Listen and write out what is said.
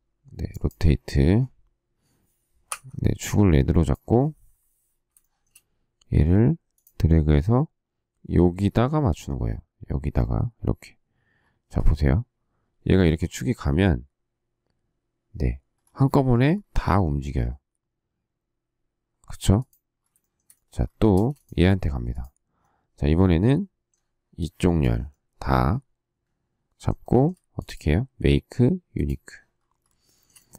네, 로테이트. 네, 축을 레드로 잡고 얘를 드래그해서 여기다가 맞추는 거예요. 여기다가 이렇게. 자, 보세요. 얘가 이렇게 축이 가면 네, 한꺼번에 다 움직여요. 그쵸? 자, 또 얘한테 갑니다. 자, 이번에는 이쪽 열 다 잡고 어떻게 해요? 메이크 유니크.